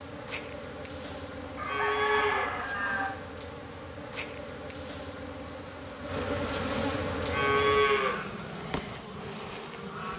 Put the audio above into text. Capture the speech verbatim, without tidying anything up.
(no speech)